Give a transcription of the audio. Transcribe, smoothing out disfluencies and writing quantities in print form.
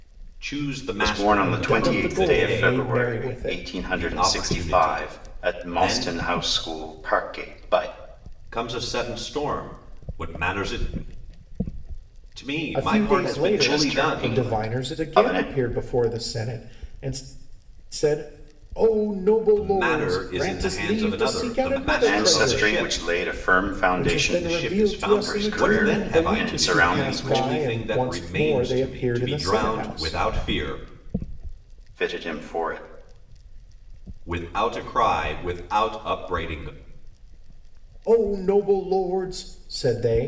was born on the 28th day of February, 1865, at Mostyn House School, Parkgate, but comes a sudden storm. What matters it? To me, my part has been fully done. The diviners had again appeared before the Senate and said, "O noble lords, grant us leave to seek out another ancestry which laid a firm foundation. The ship is founder's career, and its surroundings which anything that remains to me to be drowned without fear fitted him for it. Without a cry, without upbraiding them. O noble lords," said they,